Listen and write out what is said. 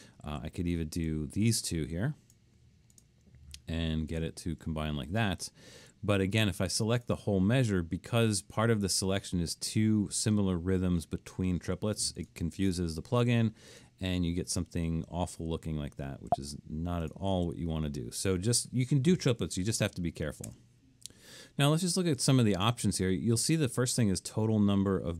I could even do these two here and get it to combine like that. But again, if I select the whole measure, because part of the selection is two similar rhythms between triplets, it confuses the plugin and you get something awful looking like that, which is not at all what you want to do. So you can do triplets, you just have to be careful. Now let's just look at some of the options here. You'll see the first thing is total number of